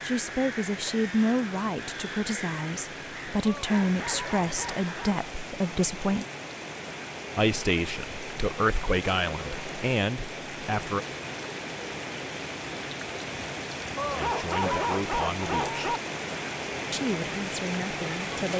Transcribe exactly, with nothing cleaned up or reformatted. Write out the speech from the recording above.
She spoke as if she had no right to criticize, but her tone expressed a depth of disappointment. Ice Station to Earthquake Island, and after joined the group on the beach. She would answer nothing till they